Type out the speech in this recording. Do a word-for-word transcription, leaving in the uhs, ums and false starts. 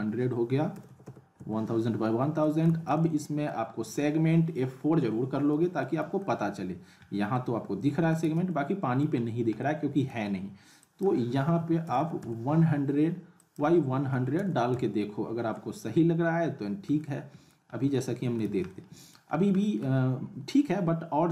Hundred हो गया, one thousand by one thousand. अब इसमें आपको सेगमेंट एफ फोर जरूर कर लोगे ताकि आपको पता चले। यहाँ तो आपको दिख रहा है सेगमेंट, बाकी पानी पे नहीं दिख रहा है क्योंकि है नहीं। तो यहाँ पे आप one hundred by one hundred डाल के देखो, अगर आपको सही लग रहा है तो ठीक है। अभी जैसा कि हमने देखते अभी भी ठीक है, बट और